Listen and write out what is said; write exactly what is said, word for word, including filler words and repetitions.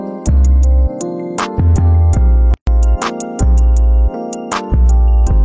(no speech)